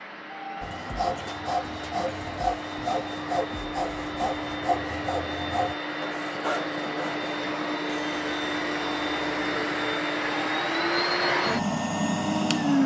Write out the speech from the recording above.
(no speech)